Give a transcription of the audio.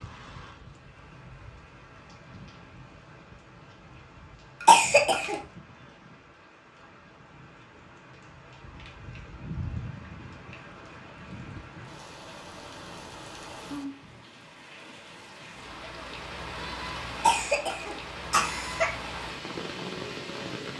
(no speech)